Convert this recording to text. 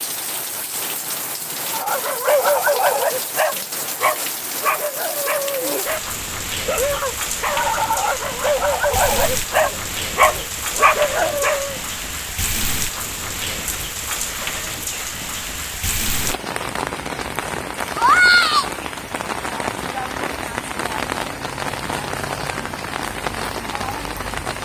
(no speech)